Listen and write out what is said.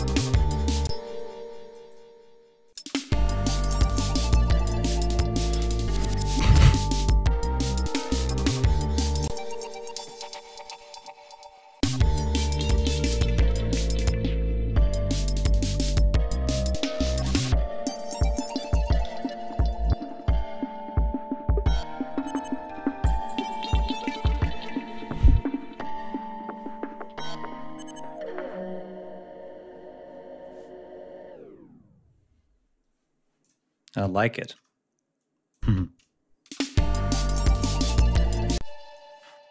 I like it.